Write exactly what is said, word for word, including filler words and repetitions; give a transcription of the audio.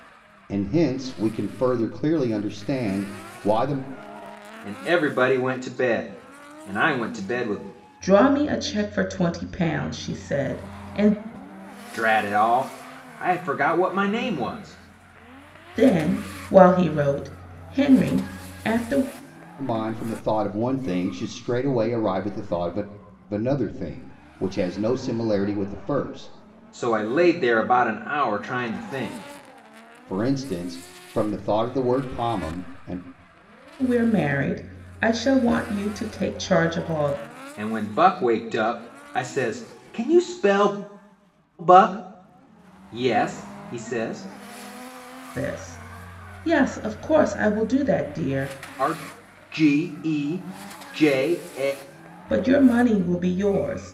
And hence we can further clearly understand why the... And everybody went to bed, and I went to bed with... Draw me a check for twenty pounds, she said, and... Drat it all, I had forgot what my name was. Then, while he wrote, Henry, after... Mind from the thought of one thing should straightaway arrive at the thought of, a, of another thing, which has no similarity with the first. So I laid there about an hour trying to think. For instance, from the thought of the word common and... We're married. I shall want you to take charge of all... And when Buck waked up, I says, Can you spell Buck? Yes, he says. This. Yes, of course, I will do that, dear. R G E J A. But your money will be yours.